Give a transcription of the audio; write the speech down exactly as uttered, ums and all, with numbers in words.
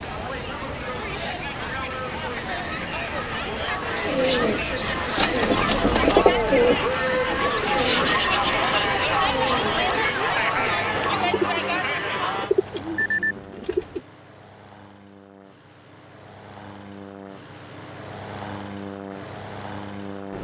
(no speech)